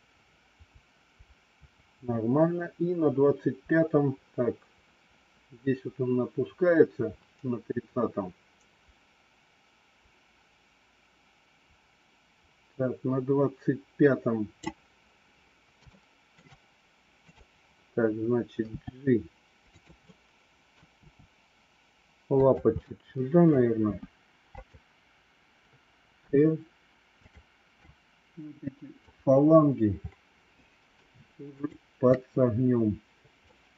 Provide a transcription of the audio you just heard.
Нормально. И на 25-м, так, здесь вот он опускается на 30-м. Так, на 25-м. Так, значит, G. Лапать сюда, наверное. L. Вот эти фаланги подсогнем.